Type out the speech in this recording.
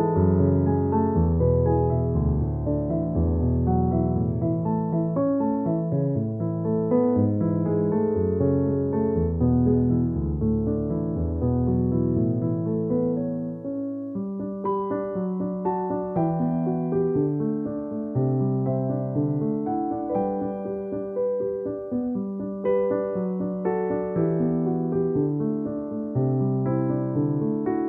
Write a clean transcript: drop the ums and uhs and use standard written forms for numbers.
(no speech)